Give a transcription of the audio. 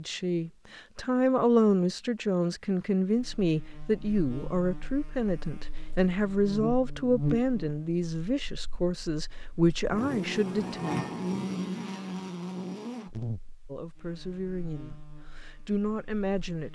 she. "Time alone, Mr. Jones, can convince me that you are a true penitent, and have resolved to abandon these vicious courses which I should detest of persevering in. Do not imagine it